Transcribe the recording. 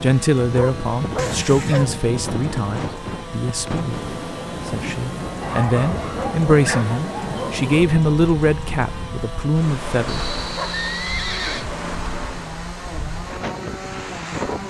Gentilla thereupon, stroking his face 3 times, "Be a speed," said she, and then, embracing him, she gave him a little red cap with a plume of feathers.